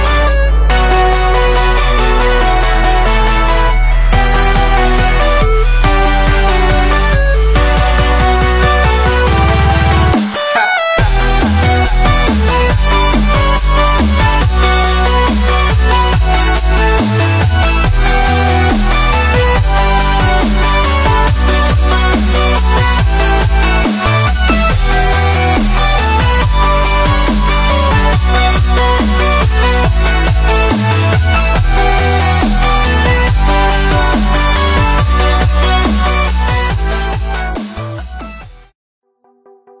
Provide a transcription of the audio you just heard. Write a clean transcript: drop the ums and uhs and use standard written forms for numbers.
(no speech)